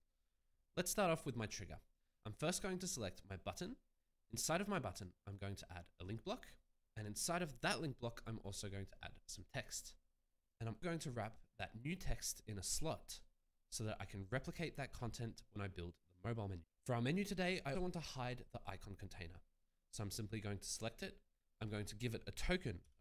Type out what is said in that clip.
Let's start off with my trigger. I'm first going to select my button. Inside of my button, I'm going to add a link block. And inside of that link block, I'm also going to add some text. And I'm going to wrap that new text in a slot so that I can replicate that content when I build the mobile menu. For our menu today, I want to hide the icon container. So I'm simply going to select it. I'm going to give it a token